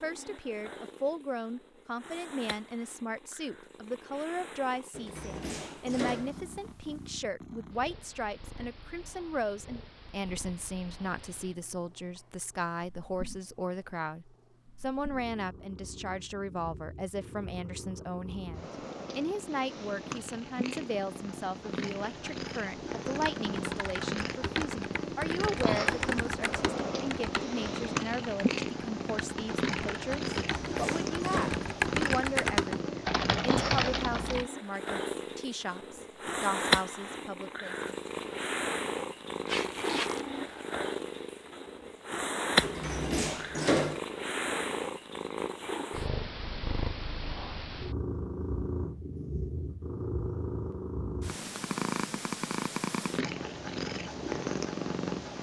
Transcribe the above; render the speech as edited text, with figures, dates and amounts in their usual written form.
first appeared a full-grown, confident man in a smart suit of the color of dry sea sand, in a magnificent pink shirt with white stripes and a crimson rose. And Anderson seemed not to see the soldiers, the sky, the horses, or the crowd. Someone ran up and discharged a revolver, as if from Anderson's own hand. In his night work, he sometimes avails himself of the electric current of the lightning installation for fusing. Are you aware that the most artistic and gifted natures in our village become horse thieves and poachers? What would you have? We wander everywhere. Into public houses, markets, tea shops, doss houses, public places.